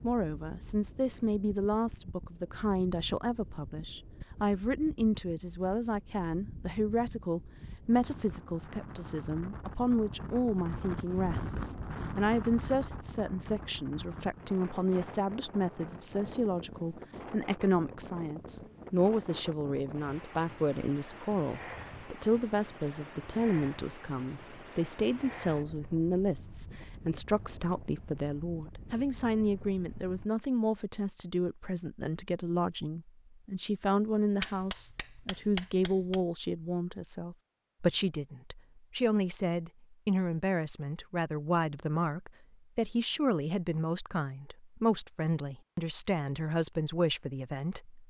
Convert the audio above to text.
Moreover, since this may be the last book of the kind I shall ever publish, I have written into it as well as I can the heretical, metaphysical scepticism upon which all my thinking rests, and I have inserted certain sections reflecting upon the established methods of sociological and economic science. Nor was the chivalry of Nantes backward in this quarrel, but till the vespers of the tournament was come, they stayed themselves within the lists, and struck stoutly for their lord. Having signed the agreement, there was nothing more for Tess to do at present than to get a lodging, and she found one in the house at whose gable wall she had warmed herself. But she didn't. She only said, in her embarrassment rather wide of the mark, that he surely had been most kind, most friendly. Understand her husband's wish for the event.